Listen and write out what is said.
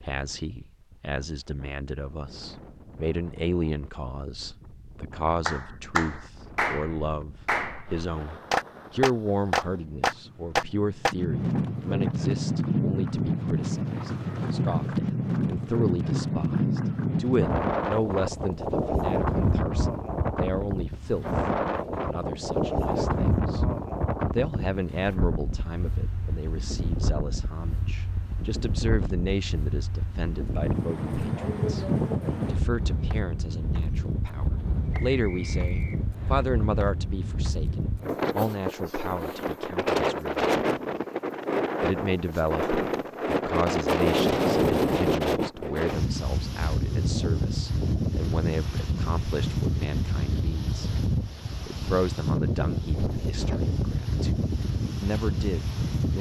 Has he, as is demanded of us, made an alien cause, the cause of truth or love, his own? Pure warm-heartedness or pure theory, men exist only to be criticized, scoffed at, and thoroughly despised. To it, no less than to the fanatical parson, they are only filth and other such nice things. They'll have an admirable time of it when they receive zealous homage. Just observe the nation that is defended by devoted patriots. Defer to parents as a natural power. Later we say, father and mother are to be forsaken, all natural power to be counted as real. But it may develop, it causes nations and individuals to wear themselves out in its service, and when they have accomplished what mankind needs, it throws them on the dung heap of history and gratitude. It never did.